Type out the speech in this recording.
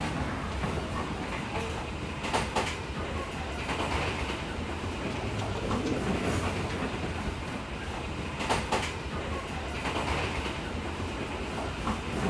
(no speech)